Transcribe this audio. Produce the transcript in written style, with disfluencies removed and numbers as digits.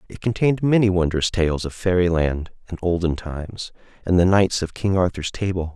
It contained many wondrous tales of fairyland and olden times, and the knights of King Arthur's table.